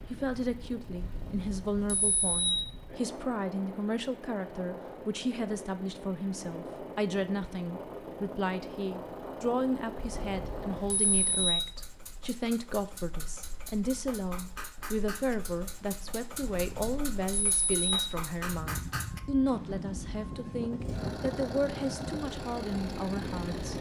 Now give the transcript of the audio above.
He felt it acutely in his vulnerable point, his pride in the commercial character which he had established for himself. "I dread nothing," replied he, drawing up his head and holding it erect. She thanked God for this, and this alone, with a fervor that swept away all rebellious feelings from her mind. "Do not let us have to think that the world has too much hardened our hearts.